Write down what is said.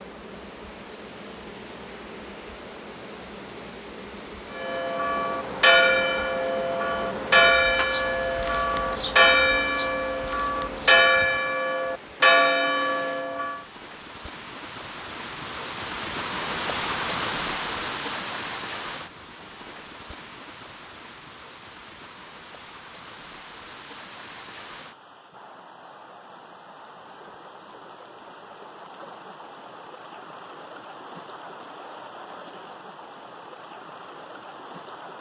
(no speech)